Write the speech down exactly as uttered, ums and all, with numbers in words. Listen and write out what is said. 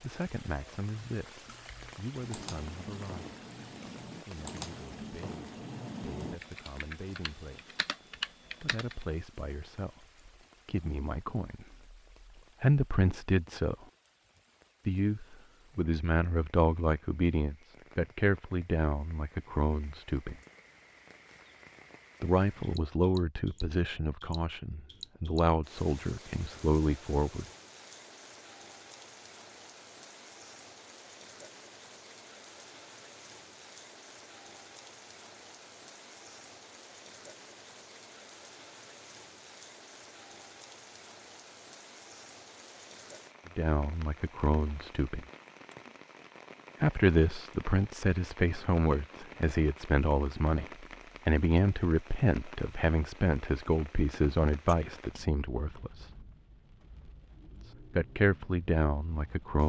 The second maxim is this: you are the sons of Orion. Whenever you go to bathe, bathe at the common bathing place, but at a place by yourself. Give me my coin. And the prince did so. The youth, with his manner of dog-like obedience, got carefully down like a crone stooping. The rifle was lowered to a position of caution, and the loud soldier came slowly forward. Down like a crone stooping. After this, the prince set his face homewards, as he had spent all his money, and he began to repent of having spent his gold pieces on advice that seemed worthless. Got carefully down like a crone.